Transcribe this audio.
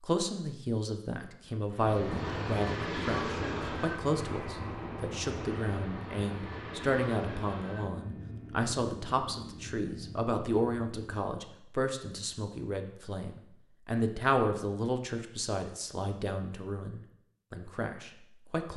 Close on the heels of that came a violent, rattling crash, quite close to us, that shook the ground, and, starting out upon the lawn, I saw the tops of the trees about the Oriental College burst into smoky red flame, and the tower of the little church beside it slide down into ruin, then crash, quite close